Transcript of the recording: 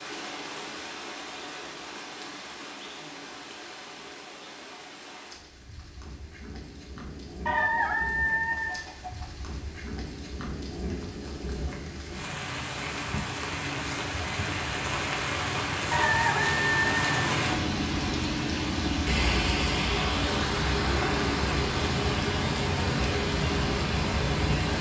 (no speech)